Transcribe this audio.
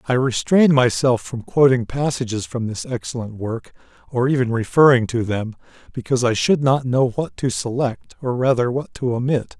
I restrain myself from quoting passages from this excellent work, or even referring to them, because I should not know what to select, or rather what to omit,